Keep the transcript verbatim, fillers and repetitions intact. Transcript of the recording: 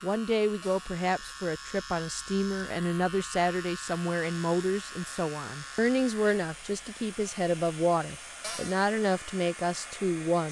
One day we go perhaps for a trip on a steamer, and another Saturday somewhere in motors, and so on. Earnings were enough just to keep his head above water, but not enough to make us two one.